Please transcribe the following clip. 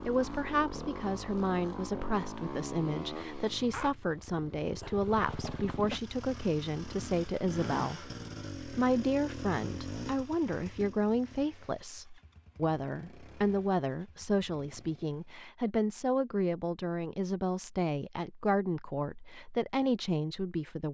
It was perhaps because her mind was oppressed with this image that she suffered some days to elapse before she took occasion to say to Isabel, "My dear friend, I wonder if you're growing faithless." And the weather, socially speaking, had been so agreeable during Isabel's stay at Gardencourt that any change would be for the